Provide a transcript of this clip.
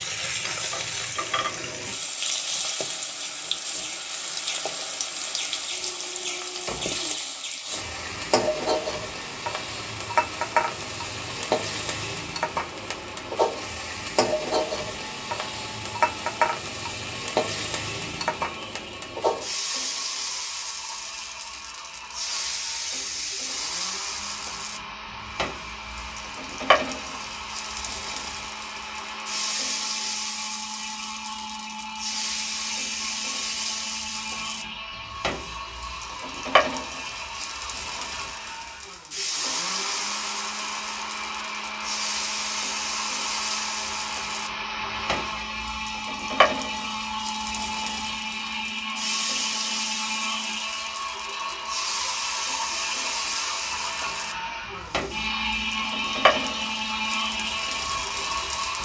(no speech)